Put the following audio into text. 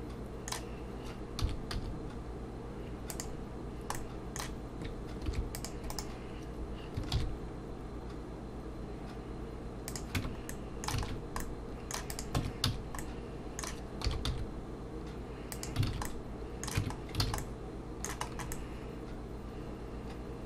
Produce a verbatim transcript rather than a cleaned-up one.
(no speech)